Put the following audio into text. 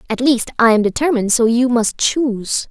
At least I am determined, so you must choose.